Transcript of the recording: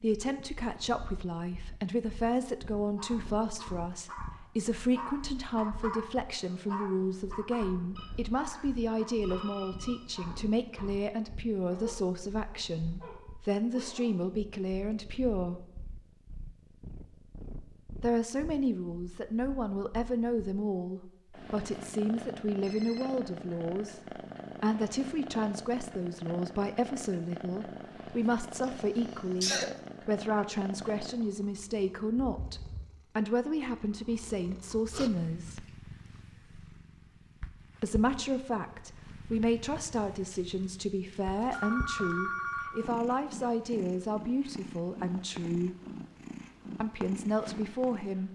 The attempt to catch up with life, and with affairs that go on too fast for us, is a frequent and harmful deflection from the rules of the game. It must be the ideal of moral teaching to make clear and pure the source of action. Then the stream will be clear and pure. There are so many rules that no one will ever know them all, but it seems that we live in a world of laws, and that if we transgress those laws by ever so little, we must suffer equally, whether our transgression is a mistake or not, and whether we happen to be saints or sinners. As a matter of fact, we may trust our decisions to be fair and true if our life's ideals are beautiful and true. Champions knelt before him,